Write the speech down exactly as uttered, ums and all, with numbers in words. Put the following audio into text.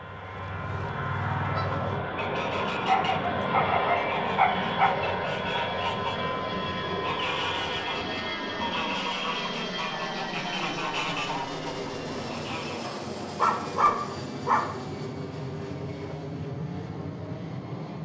(no speech)